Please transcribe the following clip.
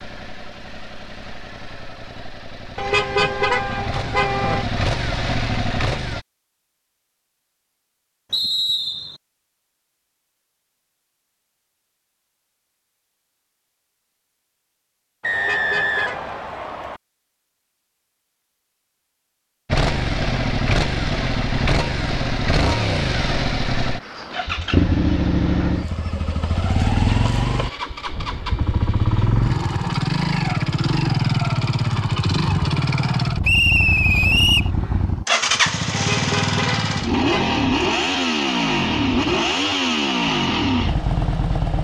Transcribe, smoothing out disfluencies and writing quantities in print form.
(no speech)